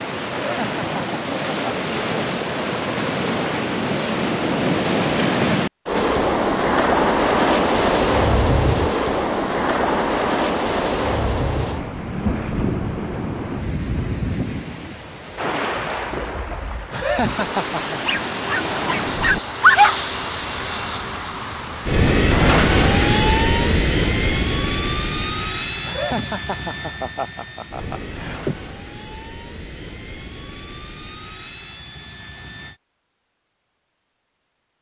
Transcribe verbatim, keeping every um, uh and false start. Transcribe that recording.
(no speech)